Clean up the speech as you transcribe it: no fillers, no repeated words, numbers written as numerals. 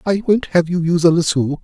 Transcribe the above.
I won't have you use a lasso.